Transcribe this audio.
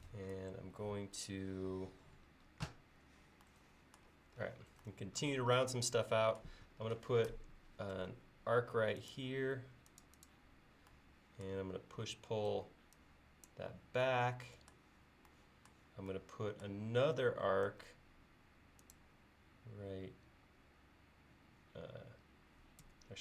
And I'm going to, all right, we continue to round some stuff out. I'm going to put an arc right here, and I'm going to push-pull that back. I'm going to put another arc right, I